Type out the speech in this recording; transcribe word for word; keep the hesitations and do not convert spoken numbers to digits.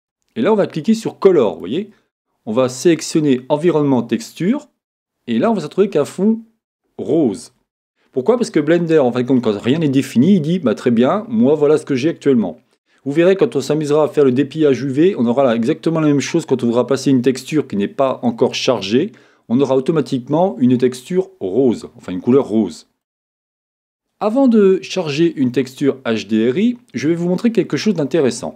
Et là, on va cliquer sur Color, vous voyez. On va sélectionner Environnement Texture. Et là, on va se retrouver qu'un fond rose. Pourquoi? Parce que Blender, en fin de compte, quand rien n'est défini, il dit bah, très bien, moi voilà ce que j'ai actuellement. Vous verrez, quand on s'amusera à faire le dépillage U V, on aura là exactement la même chose quand on voudra passer une texture qui n'est pas encore chargée. On aura automatiquement une texture rose, enfin une couleur rose. Avant de charger une texture H D R I, je vais vous montrer quelque chose d'intéressant.